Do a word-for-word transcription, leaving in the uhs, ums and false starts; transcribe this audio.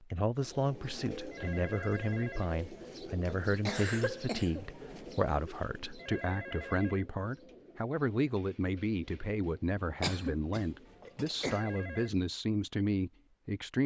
In all this long pursuit I never heard him repine, I never heard him say he was fatigued or out of heart. To act a friendly part, however legal it may be to pay what never has been lent, this style of business seems to me extremely